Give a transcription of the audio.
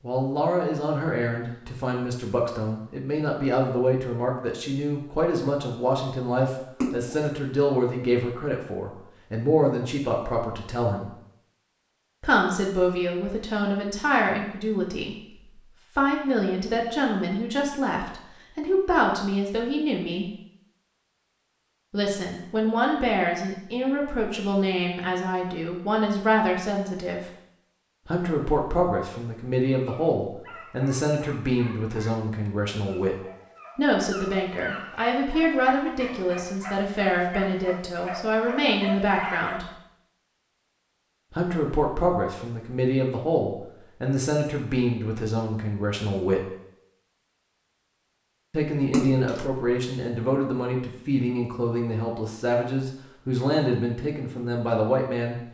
While Laura is on her errand to find Mr. Buckstone, it may not be out of the way to remark that she knew quite as much of Washington life as Senator Dilworthy gave her credit for, and more than she thought proper to tell him. "Come," said Bovill, with a tone of entire incredulity, "$5 million to that gentleman who just left, and who bowed to me as though he knew me!" "Listen, when one bears an irreproachable name, as I do, one is rather sensitive." "I'm to report progress from the Committee of the Whole," and the Senator beamed with his own congressional wit. "No," said the banker. "I have appeared rather ridiculous since that affair of Benedetto, so I remain in the background." "I'm to report progress from the Committee of the Whole," and the Senator beamed with his own congressional wit. Taken the Indian appropriation and devoted the money to feeding and clothing the helpless savages whose land had been taken from them by the white man,